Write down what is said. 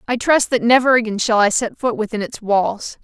I trust that never again shall I set foot within its walls.